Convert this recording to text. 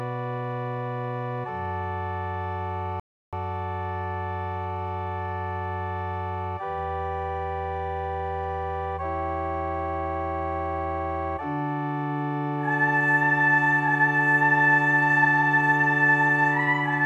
(no speech)